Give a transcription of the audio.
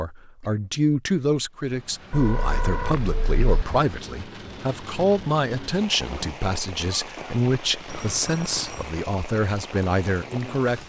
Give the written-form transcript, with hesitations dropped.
are due to those critics who, either publicly or privately, have called my attention to passages in which the sense of the author has been either incorrect